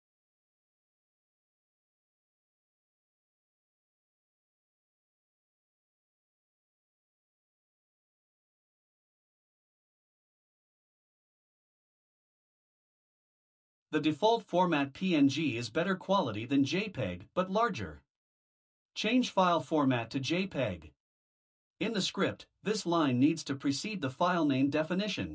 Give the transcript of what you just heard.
The default format PNG is better quality than JPEG but larger. Change file format to JPEG. In the script, this line needs to precede the file name definition.